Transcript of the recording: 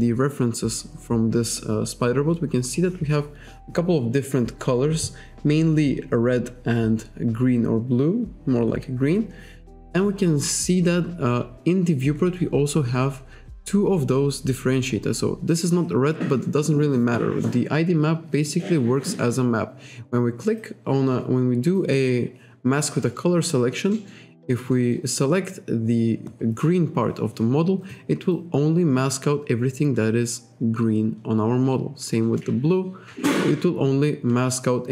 the references from this spider bot, we can see that we have a couple of different colors, mainly a red and a green or blue, more like a green. And we can see that in the viewport we also have two of those differentiators. So this is not red, but it doesn't really matter. The ID map basically works as a map. When we click on when we do a mask with a color selection, if we select the green part of the model, it will only mask out everything that is green on our model. Same with the blue, it will only mask out